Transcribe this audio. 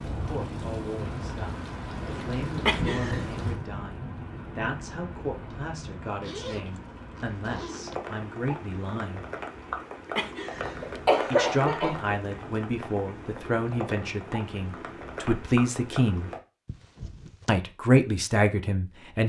Cork all rolling stuff. The flame would form and it would die. That's how cork plaster got its name. Unless I'm greatly lying. Each dropping eyelid when before the throne he ventured thinking 'twould please the king. Night greatly staggered him, and